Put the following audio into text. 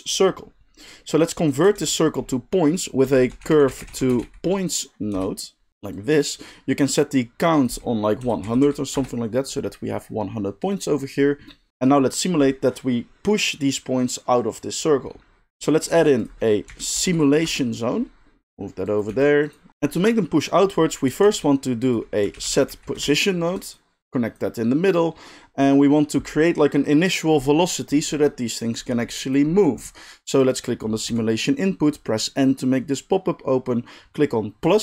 circle. So let's convert this circle to points with a curve to points node, like this. You can set the count on like 100 or something like that, so that we have 100 points over here. And now let's simulate that we push these points out of this circle. So let's add in a simulation zone, move that over there. And to make them push outwards, we first want to do a set position node, connect that in the middle, and we want to create like an initial velocity so that these things can actually move. So let's click on the simulation input, press N to make this pop-up open, click on plus,